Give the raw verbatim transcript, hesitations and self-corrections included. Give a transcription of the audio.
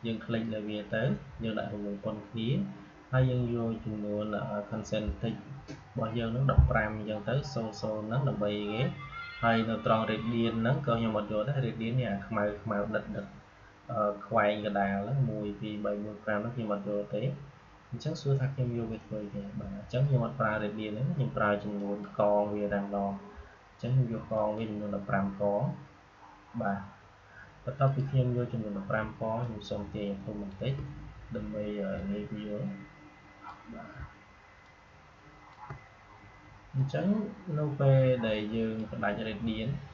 dương click là về tới dương lại một con khí hay dương vô chung luôn là concentric bao giờ nó đọc prime dân tới so so nó là bay ghế hay nó tròn radian nó coi như một chỗ đó radian nè màu màu đật đật quay cái đà nó mùi vì bảy mươi gram nó như một chỗ thế chắc xưa thắc em vô về thôi thì bà chắc như một pra radian nó nhưng pra chung luôn con về đàn lò chắc như vô con với chung là pram có bà bắt đầu khi em vô chung là pram có nhưng xong tiền không một tích đừng bây giờ ngay video chẳng nó về để dương đại cho radian